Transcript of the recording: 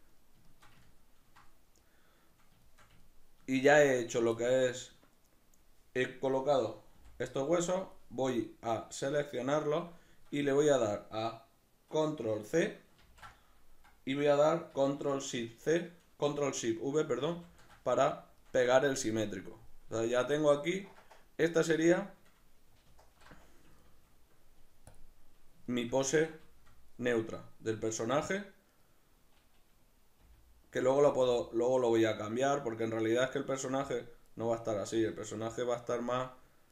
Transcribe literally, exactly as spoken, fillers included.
Y ya he hecho lo que es, he colocado estos huesos, voy a seleccionarlo y le voy a dar a control C y voy a dar control shift C, control shift V, perdón, para pegar el simétrico. O sea, ya tengo aquí, esta sería mi pose neutra del personaje, que luego lo puedo, luego lo voy a cambiar, porque en realidad es que el personaje no va a estar así, el personaje va a estar más